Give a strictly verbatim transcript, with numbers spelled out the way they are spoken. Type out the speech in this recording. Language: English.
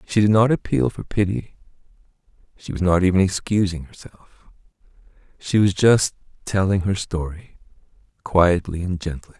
She did not appeal for pity. She was not even excusing herself. She was just telling her story, quietly and gently.